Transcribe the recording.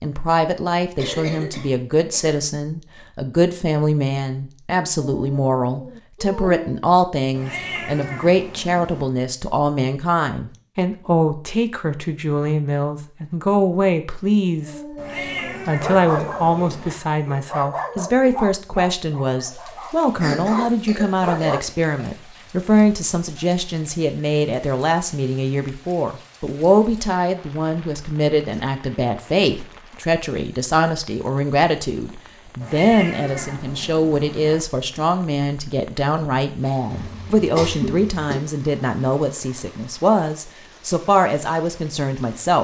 In private life, they show him to be a good citizen, a good family man, absolutely moral, temperate in all things, and of great charitableness to all mankind. And oh, take her to Julian Mills and go away, please. Until I was almost beside myself. His very first question was, "Well, Colonel, how did you come out on that experiment?" referring to some suggestions he had made at their last meeting a year before. But woe betide the one who has committed an act of bad faith, treachery, dishonesty, or ingratitude. Then Edison can show what it is for a strong man to get downright mad. For the ocean 3 times and did not know what seasickness was, so far as I was concerned myself.